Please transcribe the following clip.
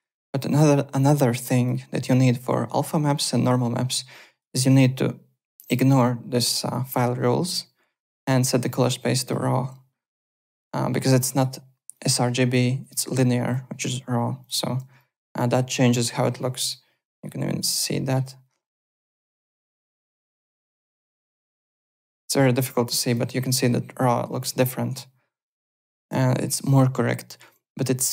But another thing that you need for alpha maps and normal maps is you need to ignore this file rules and set the color space to raw, because it's not sRGB, it's linear, which is raw. So that changes how it looks. You can even see that. It's very difficult to see, but you can see that raw looks different and it's more correct, but it's